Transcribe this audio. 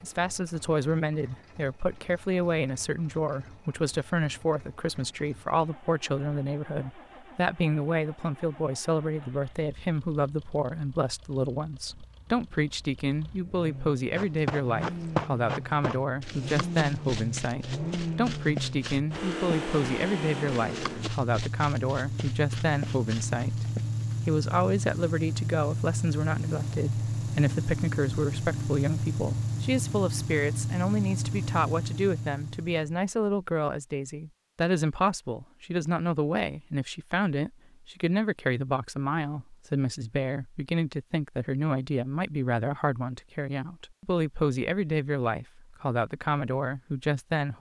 As fast as the toys were mended, they were put carefully away in a certain drawer, which was to furnish forth a Christmas tree for all the poor children of the neighborhood, that being the way the Plumfield boys celebrated the birthday of Him who loved the poor and blessed the little ones. "Don't preach, Deacon. You bully Posey every day of your life," called out the Commodore, who just then hove in sight. "Don't preach, Deacon. You bully Posey every day of your life," called out the Commodore, who just then hove in sight. He was always at liberty to go if lessons were not neglected, and if the picnickers were respectable young people. "She is full of spirits, and only needs to be taught what to do with them to be as nice a little girl as Daisy." "That is impossible. She does not know the way, and if she found it, she could never carry the box a mile," said Mrs. Bear, beginning to think that her new idea might be rather a hard one to carry out. "Bully Posey every day of your life," called out the Commodore, who just then